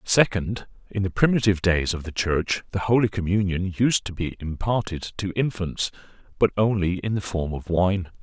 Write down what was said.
Second, in the primitive days of the Church, the Holy Communion used to be imparted to infants, but only in the form of wine.